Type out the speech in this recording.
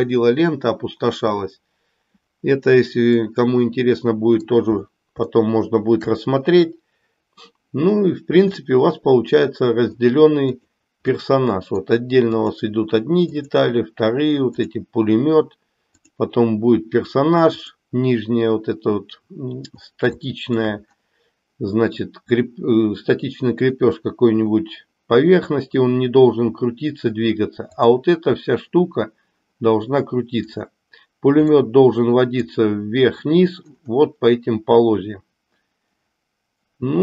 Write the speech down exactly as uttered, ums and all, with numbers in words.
ходила лента, опустошалась. Это, если кому интересно будет, тоже потом можно будет рассмотреть. Ну и в принципе у вас получается разделенный персонаж. Вот отдельно у вас идут одни детали, вторые, вот эти пулемет. Потом будет персонаж, нижняя вот эта вот статичная, значит, креп, статичный крепеж какой-нибудь поверхности. Он не должен крутиться, двигаться. А вот эта вся штука должна крутиться. Пулемет должен водиться вверх-вниз, вот по этим полозьям.